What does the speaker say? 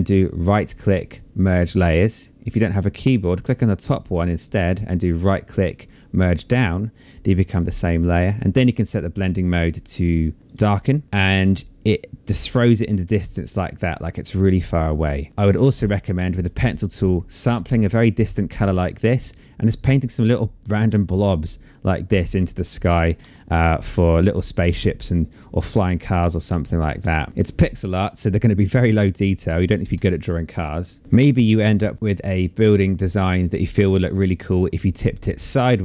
Do right click, merge layers. If you don't have a keyboard, click on the top one instead and do right click, merge down. They become the same layer. And then you can set the blending mode to darken, and it just throws it in the distance like that, like it's really far away. I would also recommend with the pencil tool sampling a very distant color like this and just painting some little random blobs like this into the sky for little spaceships or flying cars or something like that. It's pixel art, so they're going to be very low detail. You don't need to be good at drawing cars. Maybe you end up with a building design that you feel will look really cool if you tipped it sideways